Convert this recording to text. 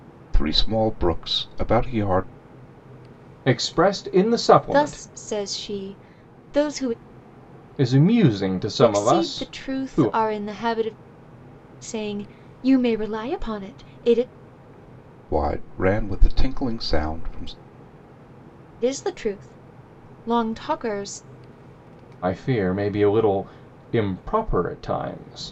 3 small brooks, about a yard. Expressed in the supplement. Thus, says she, those who is amusing to some of us the truth who are in the habit of saying, you may rely upon it. It wide ran with a tinkling sound from is the truth. Long talkers, I fear, may be a little improper at times.